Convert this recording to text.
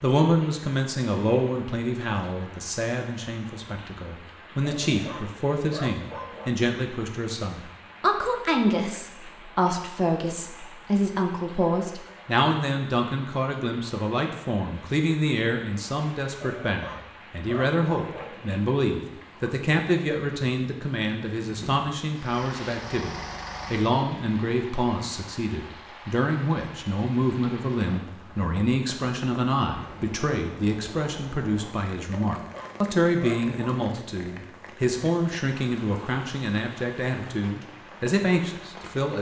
The woman was commencing a low and plaintive howl at the sad and shameful spectacle, when the chief put forth his hand and gently pushed her aside. "Uncle Angus?" asked Fergus, as his uncle paused. Now and then Duncan caught a glimpse of a light form cleaving the air in some desperate battle, and he rather hoped than believed that the captive yet retained the command of his astonishing powers of activity. A long and grave pause succeeded, during which no movement of a limb nor any expression of an eye betrayed the expression produced by his remark. A solitary being in a multitude, his form shrinking into a crouching and abject attitude, as if anxious to fill